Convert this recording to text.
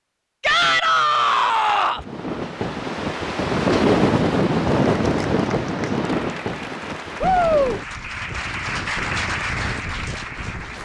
Get off! Woo!